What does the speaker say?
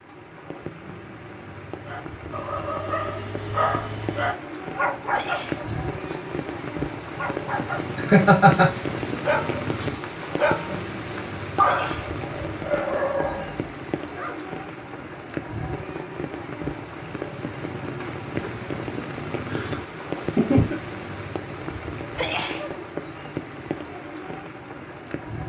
(no speech)